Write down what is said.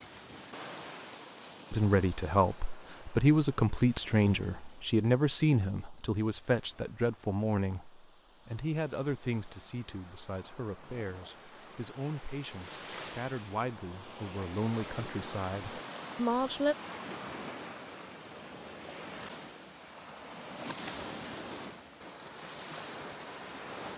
and ready to help. But he was a complete stranger. She had never seen him till he was fetched that dreadful morning, and he had other things to see to besides her affairs. His own patients scattered widely over a lonely countryside. Marshlet.